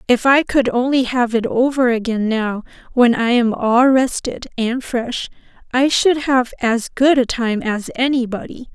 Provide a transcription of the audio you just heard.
If I could only have it over again now, when I am all rested and fresh, I should have as good a time as anybody.